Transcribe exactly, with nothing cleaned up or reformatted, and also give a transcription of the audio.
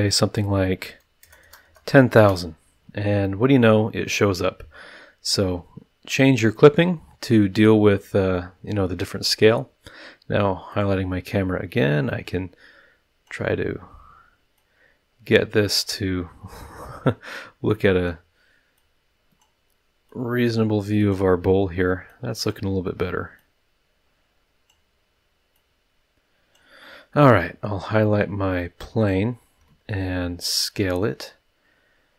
something like ten thousand, and what do you know, it shows up. So change your clipping to deal with uh, you know, the different scale. Now, highlighting my camera again, I can try to get this to look at a reasonable view of our bowl here. That's looking a little bit better. Alright, I'll highlight my plane and scale it